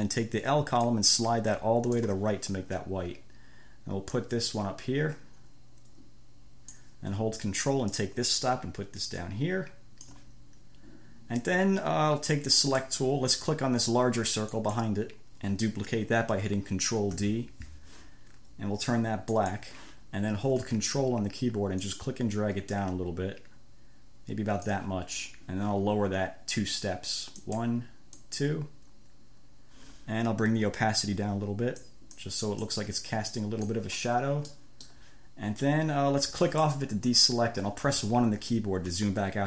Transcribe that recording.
and take the L column and slide that all the way to the right to make that white. And we'll put this one up here and hold Control and take this step and put this down here. And then I'll take the select tool. Let's click on this larger circle behind it and duplicate that by hitting Control D. And we'll turn that black. And then hold Control on the keyboard and just click and drag it down a little bit. Maybe about that much. And then I'll lower that 2 steps. 1, 2. And I'll bring the opacity down a little bit, just so it looks like it's casting a little bit of a shadow. And then let's click off of it to deselect, and I'll press 1 on the keyboard to zoom back out